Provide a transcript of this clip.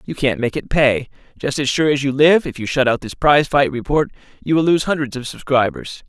You can't make it pay. Just as sure as you live, if you shut out this prize fight report, you will lose hundreds of subscribers.